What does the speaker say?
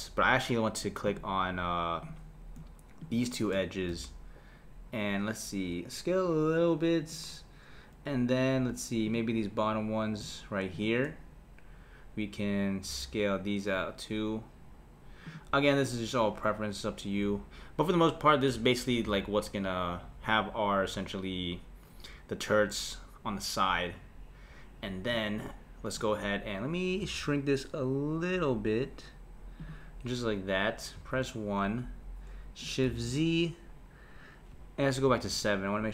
but I actually want to click on these two edges, and let's see, scale a little bit, and then let's see, maybe these bottom ones right here, we can scale these out too. Again, this is just all preference, it's up to you, but for the most part, this is basically like what's gonna have our essentially the turrets on the side. And then let's go ahead and let me shrink this a little bit, just like that. Press 1, Shift Z, and let's go back to 7. I want to make